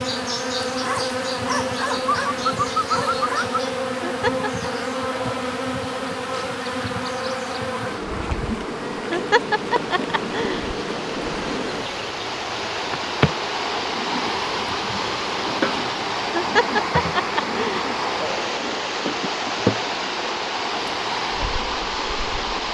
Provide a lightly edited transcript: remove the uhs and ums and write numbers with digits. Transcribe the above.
(no speech)